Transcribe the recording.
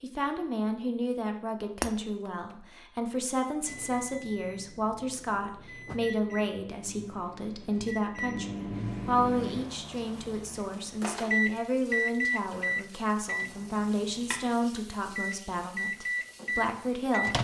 He found a man who knew that rugged country well, and for 7 successive years, Walter Scott made a raid, as he called it, into that country, following each stream to its source and studying every ruined tower or castle from foundation stone to topmost battlement. Blackford Hill,